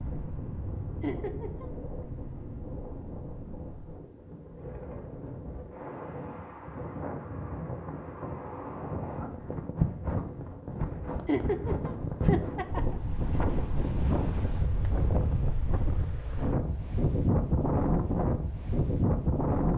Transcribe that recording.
(no speech)